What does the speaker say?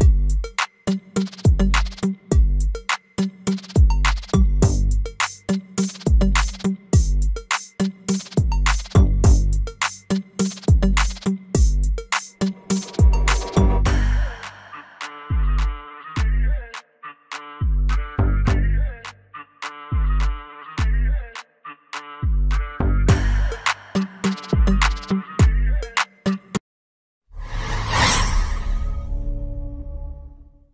(no speech)